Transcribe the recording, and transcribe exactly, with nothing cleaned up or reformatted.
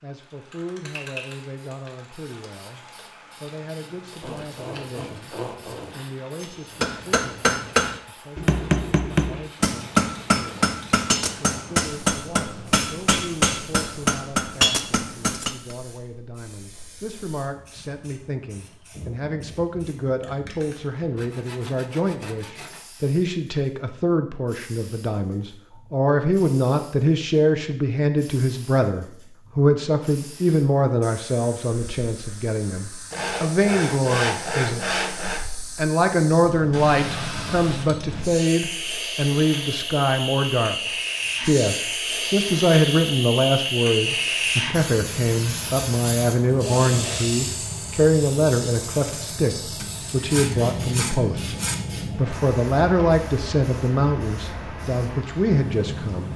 As for food, however, they got on pretty well, for they had a good supply of ammunition, and the oasis was frequently This remark set me thinking, and having spoken to Good, I told Sir Henry that it was our joint wish that he should take a third portion of the diamonds, or if he would not, that his share should be handed to his brother, who had suffered even more than ourselves on the chance of getting them. A vain glory, is it? And like a northern light, comes but to fade and leave the sky more dark. P S Just as I had written the last word, a heifer came up my avenue of orange trees, carrying a letter in a cleft stick, which he had brought from the post. But for the ladder-like descent of the mountains, down which we had just come,